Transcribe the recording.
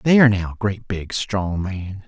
There now, great big strong man.